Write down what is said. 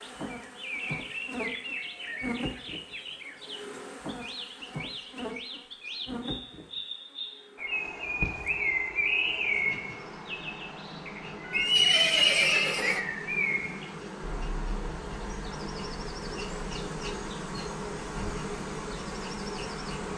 (no speech)